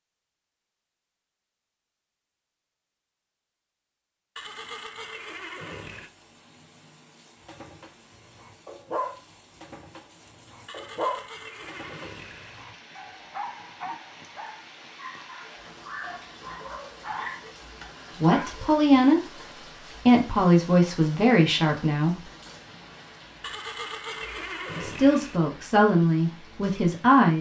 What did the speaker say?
"What, Pollyanna?" Aunt Polly's voice was very sharp now. Still spoke sullenly, with his eyes